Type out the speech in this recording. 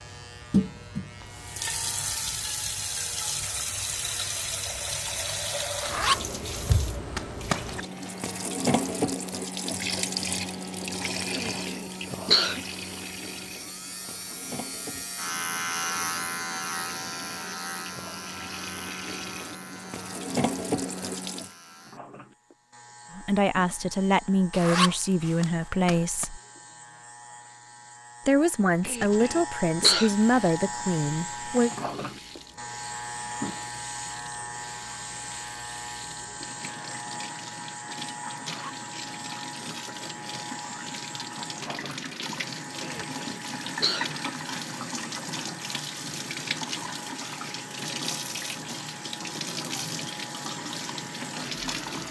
And I asked her to let me go and receive you in her place. There was once a little prince whose mother, the queen, was...